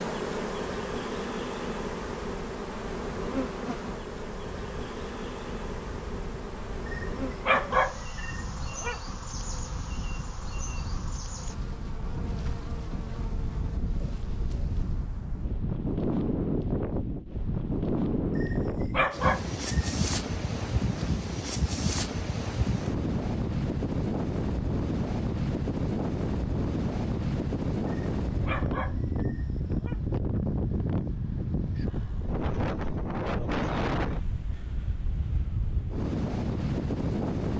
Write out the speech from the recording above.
(no speech)